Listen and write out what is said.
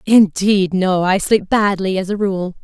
Indeed, no, I sleep badly as a rule.